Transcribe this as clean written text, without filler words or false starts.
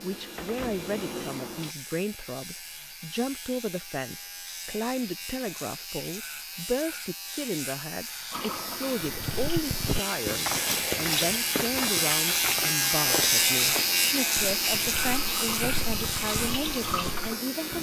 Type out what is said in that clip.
which, where I read it some of these brain throbs, jumped over the fence, climbed the telegraph pole, burst a kid in the head, exploded all its tires, and then turned around and barked at me. Mistress of the French, English, and Italian languages, and even